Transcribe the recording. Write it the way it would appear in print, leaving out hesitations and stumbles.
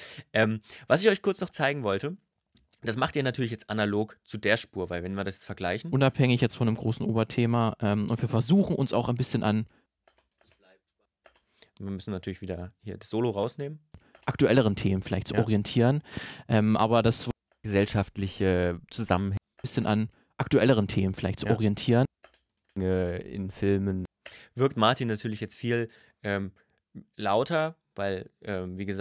Was ich euch kurz noch zeigen wollte, das macht ihr natürlich jetzt analog zu der Spur, weil wenn wir das jetzt vergleichen... Unabhängig jetzt von einem großen Oberthema und wir versuchen uns auch ein bisschen an... Wir müssen natürlich wieder hier das Solo rausnehmen. Aktuelleren Themen vielleicht zu orientieren, aber das... Gesellschaftliche Zusammenhänge... Ein bisschen an aktuelleren Themen vielleicht zu orientieren. In Filmen. Wirkt Martin natürlich jetzt viel lauter, weil, wie gesagt,